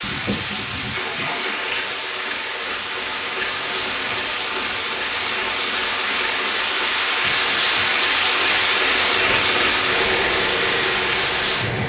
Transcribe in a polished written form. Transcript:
(no speech)